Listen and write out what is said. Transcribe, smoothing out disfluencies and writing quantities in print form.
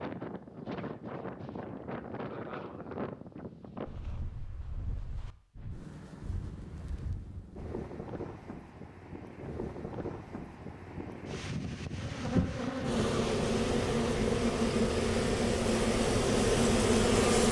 (no speech)